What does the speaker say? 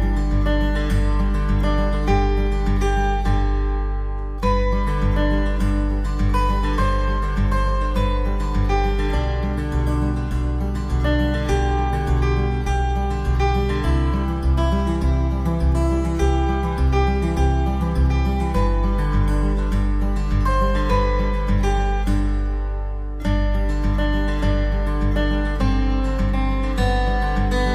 (no speech)